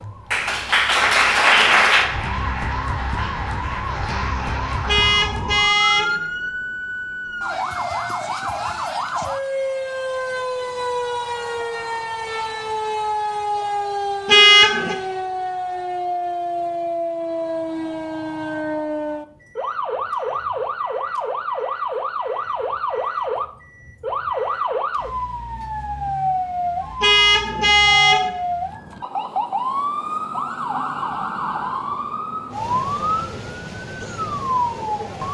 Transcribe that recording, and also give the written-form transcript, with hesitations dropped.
(no speech)